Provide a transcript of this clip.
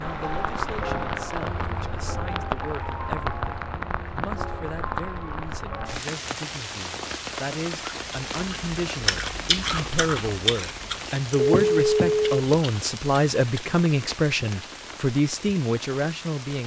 Now the legislation itself, which assigns the work of everybody, must for that very reason possess dignity, that is, an unconditional, incomparable worth, and the word respect alone supplies a becoming expression for the esteem which a rational being